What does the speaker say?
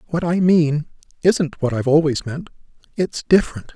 What I mean isn't what I've always meant. It's different.